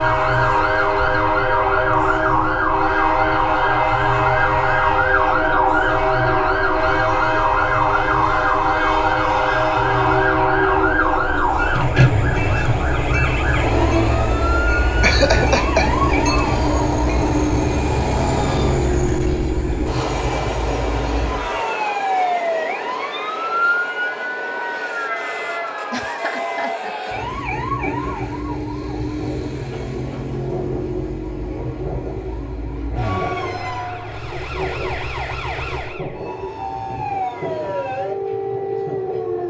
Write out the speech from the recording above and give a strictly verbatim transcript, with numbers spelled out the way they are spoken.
(no speech)